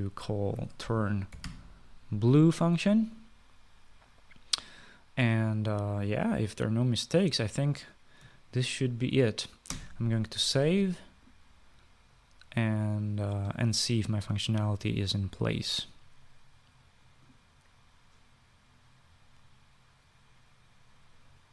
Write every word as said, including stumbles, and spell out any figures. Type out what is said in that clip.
call turn blue function. And uh, yeah, if there are no mistakes, I think this should be it. I'm going to save and uh, and see if my functionality is in place.